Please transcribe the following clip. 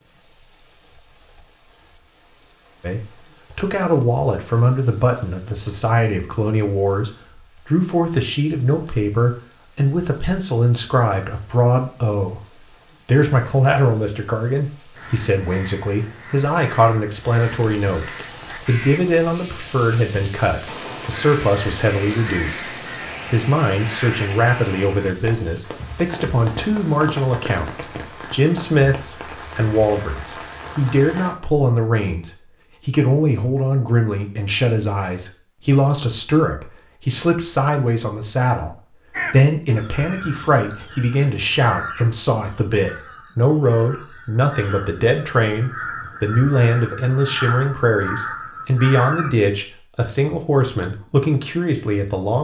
took out a wallet from under the button of the Society of Colonial Wars, drew forth a sheet of notepaper, and with a pencil inscribed a broad O. "There's my collateral, Mr. Cargan," he said whimsically. His eye caught an explanatory note. The dividend on the preferred had been cut. The surplus was heavily reduced. His mind, searching rapidly over their business, fixed upon two marginal accounts, Jim Smith's and Waldron's. He dared not pull on the reins. He could only hold on grimly and shut his eyes. He lost a stirrup. He slipped sideways on the saddle. Then, in a panicky fright, he began to shout and saw at the bit. No road, nothing but the dead train, the new land of endless shimmering prairies, and beyond the ditch, a single horseman, looking curiously at the long